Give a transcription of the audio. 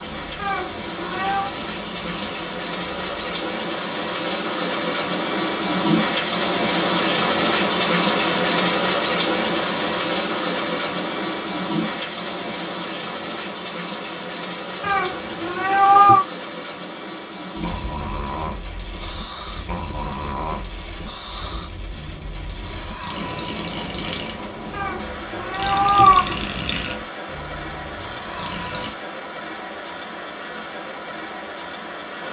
(no speech)